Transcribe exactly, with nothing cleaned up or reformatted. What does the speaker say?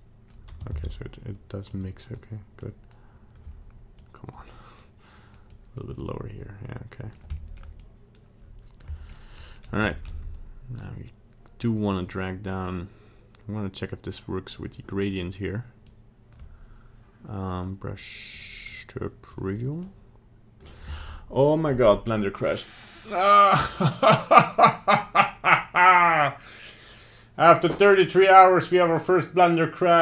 Okay, so it, it does mix. Okay, good. Come on. A little bit lower here. Yeah, okay. Alright. Now we do want to drag down. I want to check if this works with the gradient here. Um, brush to preview. Oh my god, Blender crashed. After thirty-three hours, we have our first Blender crash.